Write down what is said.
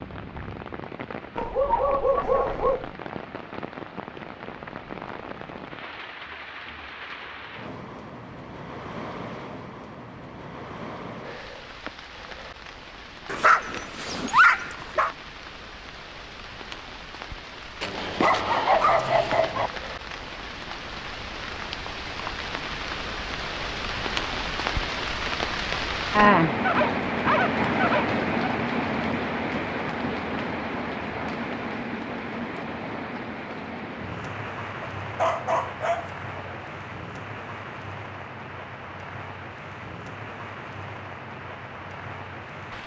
(no speech)